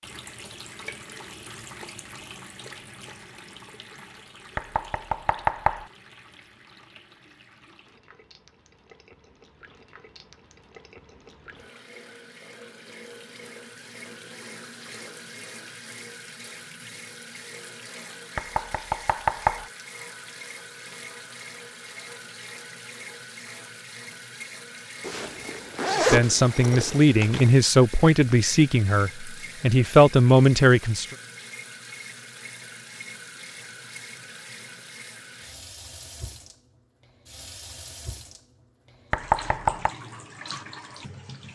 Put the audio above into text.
Then something misleading in his so pointedly seeking her, and he felt a momentary constraint.